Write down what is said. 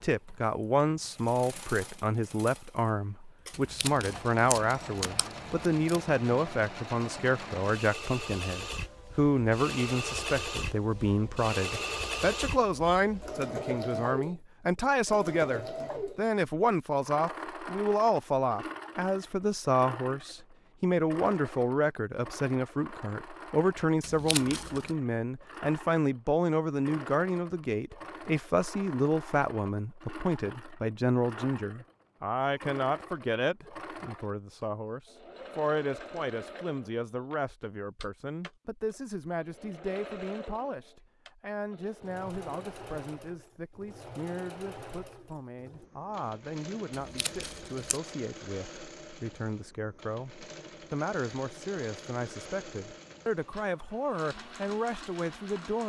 Tip got one small prick on his left arm, which smarted for an hour afterward, but the needles had no effect upon the Scarecrow or Jack Pumpkinhead, who never even suspected they were being prodded. "Fetch a clothesline," said the king to his army, "and tie us all together. Then if one falls off, we will all fall off." As for the Sawhorse, he made a wonderful record upsetting a fruit cart, overturning several meek-looking men, and finally bowling over the new guardian of the gate, a fussy little fat woman appointed by General Ginger. "I cannot forget it," retorted the Sawhorse, "for it is quite as flimsy as the rest of your person." "But this is His Majesty's day for being polished, and just now His August present is thickly smeared with Putz's pomade." "Ah, then you would not be fit to associate with," returned the Scarecrow. "The matter is more serious than I suspected." They uttered a cry of horror and rushed away through the door